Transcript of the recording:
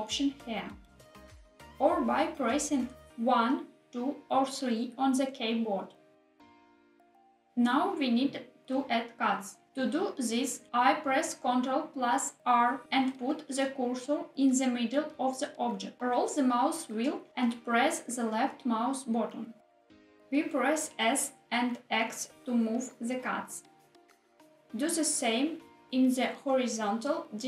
option here, or by pressing 1, 2 or 3 on the keyboard. Now we need to add cuts. To do this, I press Ctrl+R and put the cursor in the middle of the object. Roll the mouse wheel and press the left mouse button. We press S and X to move the cuts. Do the same in the horizontal